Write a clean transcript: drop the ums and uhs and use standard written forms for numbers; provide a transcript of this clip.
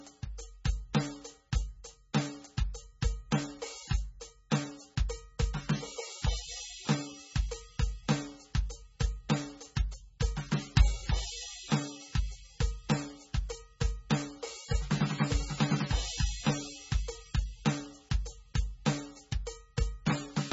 (no speech)